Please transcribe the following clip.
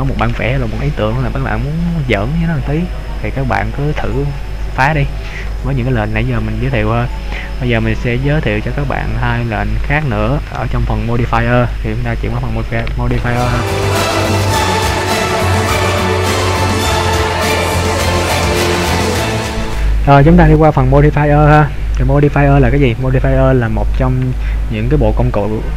một bản vẽ là một ý tưởng là các bạn muốn giỡn với nó một tí thì các bạn cứ thử phá đi với những cái lệnh nãy giờ mình giới thiệu thôi. Bây giờ mình sẽ giới thiệu cho các bạn 2 lệnh khác nữa ở trong phần modifier, thì chúng ta chuyển qua phần modifier ha. Rồi chúng ta đi qua phần modifier ha. Thì modifier là cái gì? Modifier là một trong những cái bộ công cụ